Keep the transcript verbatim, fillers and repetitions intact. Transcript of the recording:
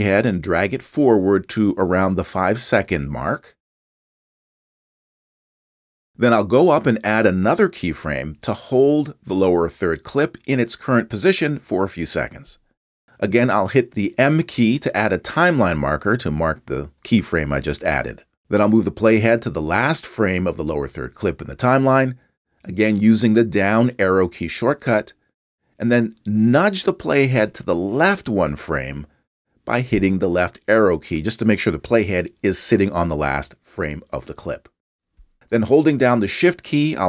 ahead and drag it forward to around the five second mark. Then I'll go up and add another keyframe to hold the lower third clip in its current position for a few seconds. Again, I'll hit the M key to add a timeline marker to mark the keyframe I just added. Then I'll move the playhead to the last frame of the lower third clip in the timeline, again using the down arrow key shortcut, and then nudge the playhead to the left one frame by hitting the left arrow key just to make sure the playhead is sitting on the last frame of the clip. Then holding down the Shift key, I'll